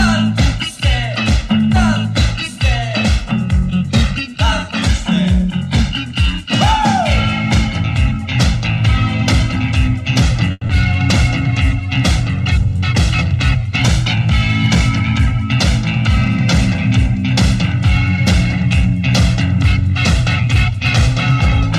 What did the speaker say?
(no speech)